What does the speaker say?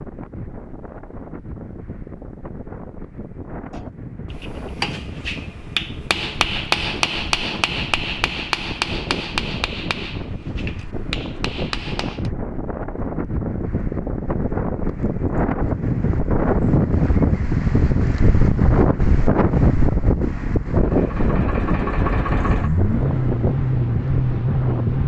(no speech)